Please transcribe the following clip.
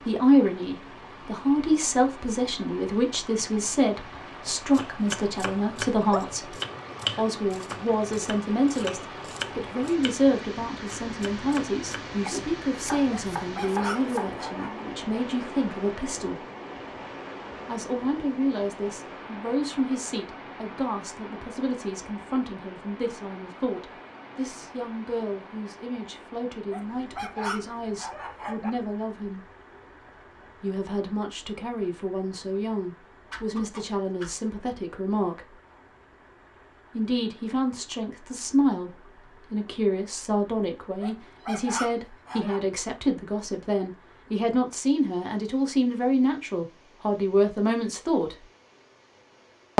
The irony, the hardy self-possession with which this was said, struck Mr. Challoner to the heart. Oswald was a sentimentalist, but very reserved about his sentimentalities. You speak of saying something in another direction which made you think of a pistol. As Orlando realised this, he rose from his seat, aghast at the possibilities confronting him from this line of thought. This young girl, whose image floated in night before his eyes, would never love him. "You have had much to carry for one so young," was Mr. Challoner's sympathetic remark. Indeed, he found strength to smile, in a curious, sardonic way, as he said he had accepted the gossip then. He had not seen her, and it all seemed very natural, hardly worth a moment's thought.